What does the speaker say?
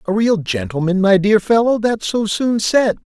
"A real gentleman, my dear fellow, that's so soon said.